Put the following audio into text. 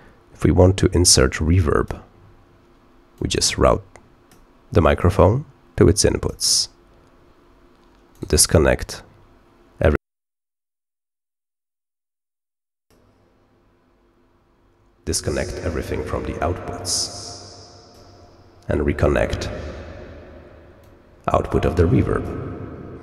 If we want to insert reverb, we just route the microphone to its inputs, disconnect every. Disconnect everything from the outputs and reconnect output of the reverb.